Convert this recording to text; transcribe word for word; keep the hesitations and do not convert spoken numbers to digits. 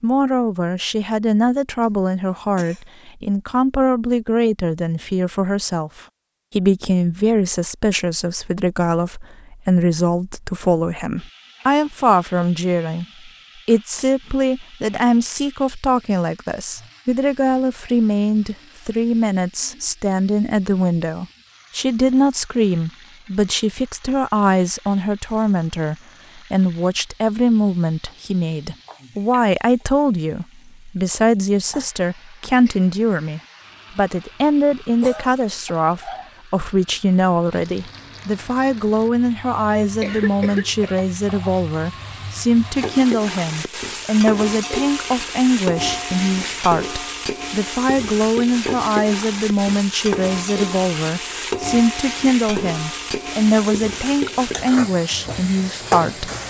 Moreover, she had another trouble in her heart, incomparably greater than fear for herself. He became very suspicious of Svidrigaïlov and resolved to follow him. I am far from jeering. It's simply that I am sick of talking like this. Svidrigaïlov remained three minutes standing at the window. She did not scream, but she fixed her eyes on her tormentor and watched every movement he made. "Why, I told you. Besides, your sister can't endure me." But it ended in the catastrophe of which you know already. The fire glowing in her eyes at the moment she raised the revolver seemed to kindle him, and there was a pang of anguish in his heart. The fire glowing in her eyes at the moment she raised the revolver seemed to kindle him, and there was a pang of anguish in his heart.